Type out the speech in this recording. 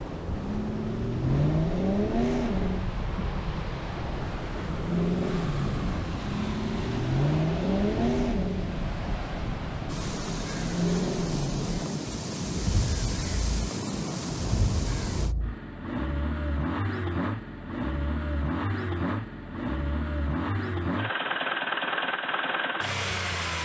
(no speech)